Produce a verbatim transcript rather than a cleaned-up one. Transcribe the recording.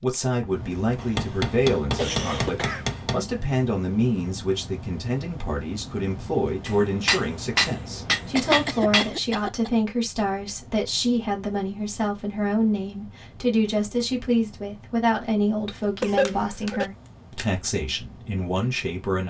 What side would be likely to prevail in such conflict must depend on the means which the contending parties could employ toward ensuring success. She told Flora that she ought to thank her stars that she had the money herself in her own name to do just as she pleased with, without any old fogey men bossing her. Taxation, in one shape or another.